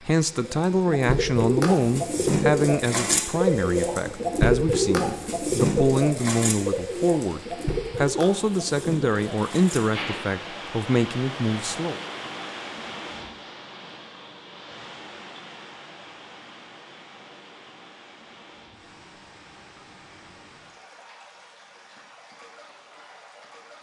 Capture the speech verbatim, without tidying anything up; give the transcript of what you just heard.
hence the tidal reaction on the moon having as its primary effect, as we've seen, the pulling the moon a little forward, has also the secondary or indirect effect of making it move slow.